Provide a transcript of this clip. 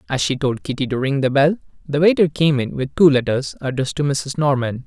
As she told Kitty to ring the bell, the waiter came in with 2 letters addressed to Mrs. Norman.